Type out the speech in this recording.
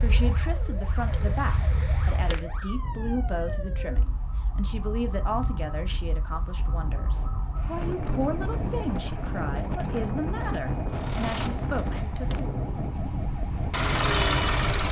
for she had twisted the front to the back, had added a deep blue bow to the trimming, and she believed that altogether she had accomplished wonders. "Why, you poor little thing," she cried, "what is the matter?" And as she spoke, she took it.